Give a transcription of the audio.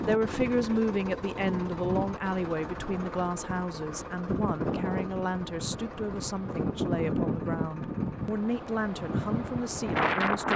There were figures moving at the end of a long alleyway between the glass houses, and one, carrying a lantern, stooped over something which lay upon the ground. An ornate lantern hung from the ceiling almost